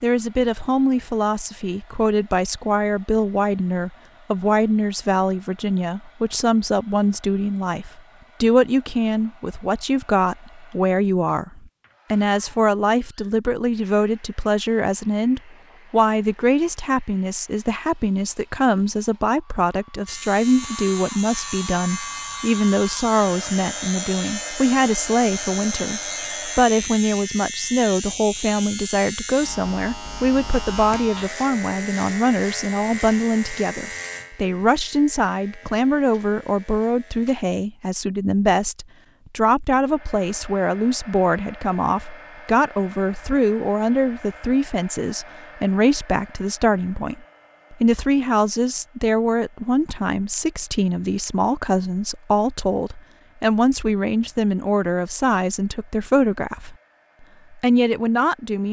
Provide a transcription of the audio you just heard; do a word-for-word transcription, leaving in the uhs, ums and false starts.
There is a bit of homely philosophy quoted by Squire Bill Widener of Widener's Valley, Virginia, which sums up one's duty in life. Do what you can with what you've got, where you are. And as for a life deliberately devoted to pleasure as an end, why, the greatest happiness is the happiness that comes as a byproduct of striving to do what must be done, even though sorrow is met in the doing. We had a sleigh for winter, but if when there was much snow the whole family desired to go somewhere, we would put the body of the farm wagon on runners and all bundle in together. They rushed inside, clambered over or burrowed through the hay, as suited them best, dropped out of a place where a loose board had come off, got over, through, or under the three fences, and raced back to the starting point. In the three houses there were at one time sixteen of these small cousins, all told, and once we ranged them in order of size and took their photograph. And yet it would not do me